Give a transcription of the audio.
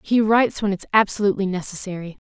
He writes when it's absolutely necessary.